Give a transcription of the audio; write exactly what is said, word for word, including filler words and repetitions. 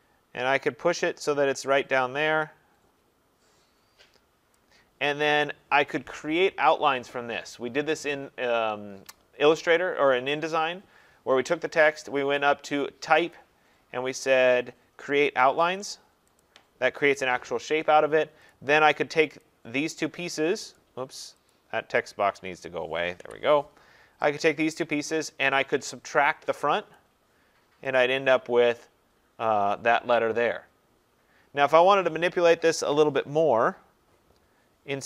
And I could push it so that it's right down there. And then I could create outlines from this. We did this in um, Illustrator or in InDesign, where we took the text, we went up to type, and we said create outlines. That creates an actual shape out of it. Then I could take these two pieces. Oops, that text box needs to go away. There we go. I could take these two pieces, and I could subtract the front, and I'd end up with uh, that letter there. Now, if I wanted to manipulate this a little bit more,